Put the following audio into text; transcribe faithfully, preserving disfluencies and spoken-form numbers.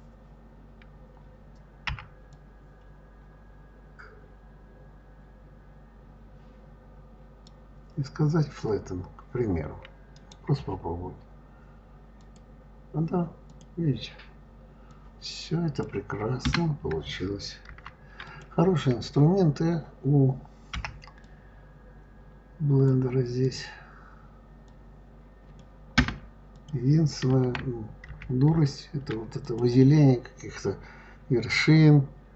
И сказать flatten, к примеру. Просто попробуем. Ну да, видите, все это прекрасно получилось. Хорошие инструменты у блендера здесь. Единственная дурость — это вот это выделение каких-то вершин,